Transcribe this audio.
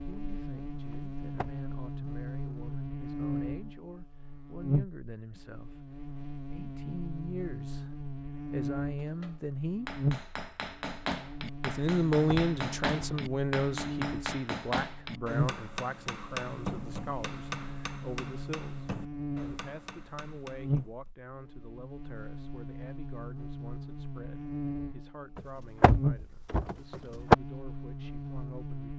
Do you think, too, that a man ought to marry a woman his own age or one younger than himself? 18 years as I am than he? Within the mullioned and transomed windows he could see the black, brown, and flaxen crowns of the scholars over the sills. As he passed the time away, he walked down to the level terrace where the Abbey gardens once had spread, his heart throbbing in spite of him. The stove, the door of which she flung open